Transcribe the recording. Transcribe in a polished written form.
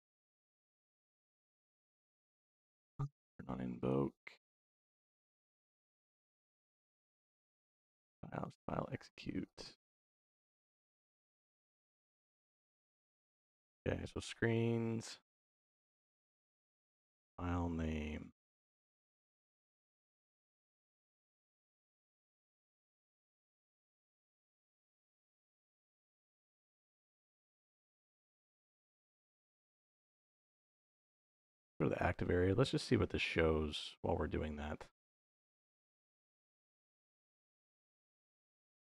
Turn on invoke. File execute. Okay, so screens, file name. Go to the active area. Let's just see what this shows while we're doing that.